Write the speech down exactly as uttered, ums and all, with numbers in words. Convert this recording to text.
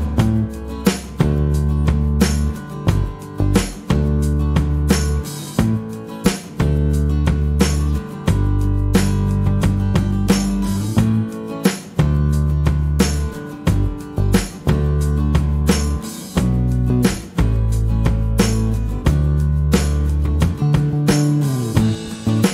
(no speech)